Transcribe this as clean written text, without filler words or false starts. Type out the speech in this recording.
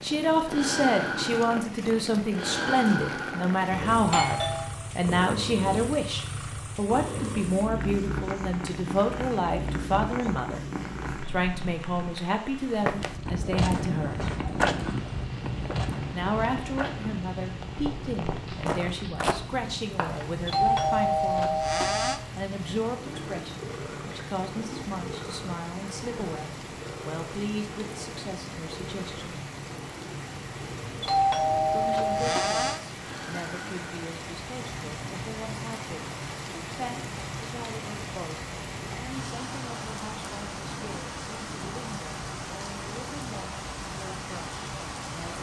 She had often said she wanted to do something splendid, no matter how hard, and now she had her wish. For what could be more beautiful than to devote her life to father and mother, trying to make home as happy to them as they had to her. An hour afterward, her mother peeked in, and there she was, scratching away with her black fine forearm and an absorbed expression, which caused Mrs. March to smile and slip away, well pleased with the success of her suggestion. Never could be as distasteful as they once had been. In fact, the value of both, and something of her housewife spirit seemed to linger, and living life very bright.